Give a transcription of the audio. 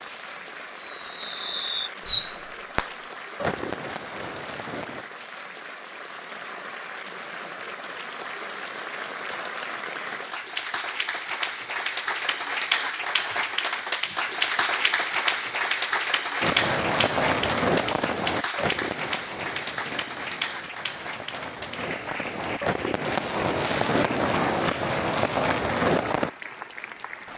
(no speech)